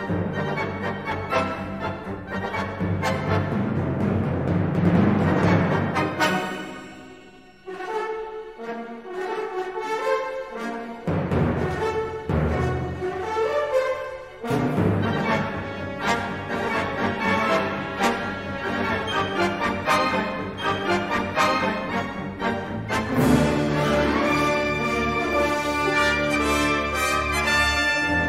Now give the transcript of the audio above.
(no speech)